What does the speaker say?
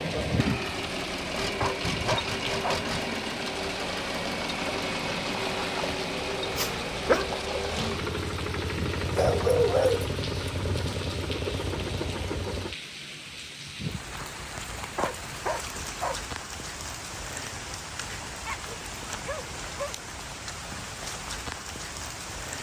(no speech)